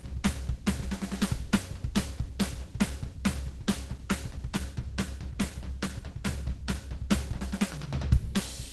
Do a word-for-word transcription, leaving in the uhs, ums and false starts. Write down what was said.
(no speech)